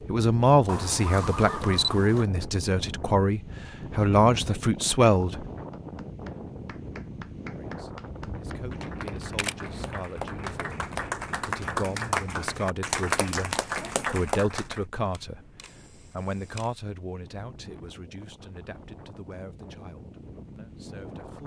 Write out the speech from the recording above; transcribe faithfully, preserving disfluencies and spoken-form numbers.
It was a marvel to see how the blackberries grew in this deserted quarry, how large the fruit swelled. His coat had been a soldier's scarlet uniform. It had gone when discarded for a dealer, who had dealt it to a carter, and when the carter had worn it out, it was reduced and adapted to the wear of the child. It served a full